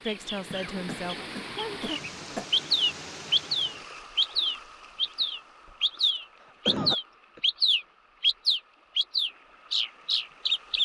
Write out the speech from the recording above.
Drakestail said to himself,